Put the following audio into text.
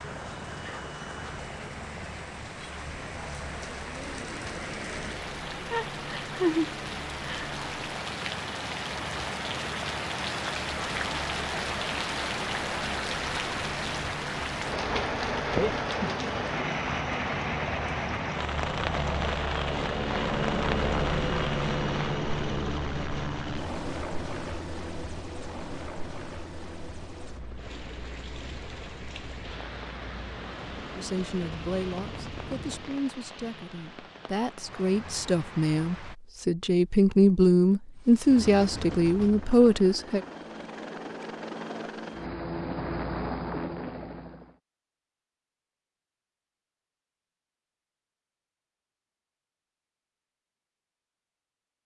Of the Blaylocks, but the Springs was decadent. "That's great stuff, ma'am," said J. Pinkney Bloom enthusiastically when the poetess had...